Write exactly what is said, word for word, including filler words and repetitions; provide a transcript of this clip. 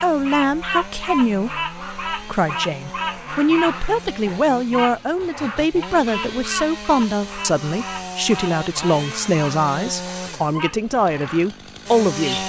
"Oh, Lamb, how can you?" cried Jane, "when you know perfectly well you're our own little baby brother that we're so fond of," suddenly shooting out its long snail's eyes. "I'm getting tired of you, all of you.